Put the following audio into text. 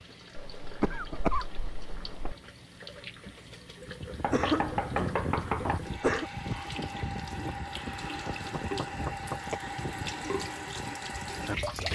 (no speech)